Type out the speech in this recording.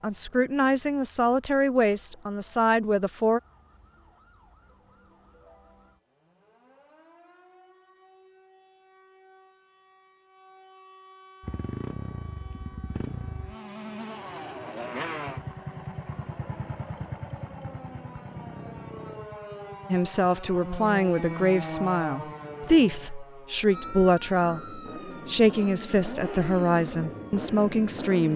On scrutinizing the solitary waste on the side where the forest himself to replying with a grave smile. "Thief!" shrieked Boulatruelle, shaking his fist at the horizon. Smoking streamed